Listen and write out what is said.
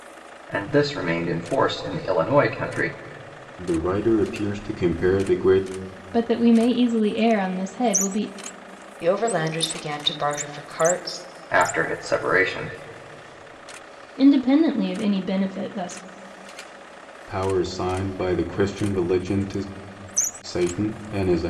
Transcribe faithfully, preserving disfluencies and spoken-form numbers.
and this remained in force in the Illinois country. The writer appears to compare the great... But that we may easily err on this head will be... The overlanders began to barter for carts after its separation, independently of any benefit thus. Power assigned by the Christian religion to Satan and his